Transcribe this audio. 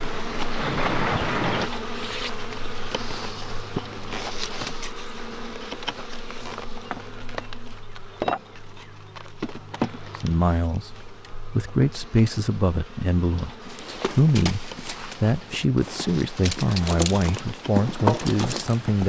and miles, with great spaces above it and below. Who knew that she would seriously harm my wife if Florence went to something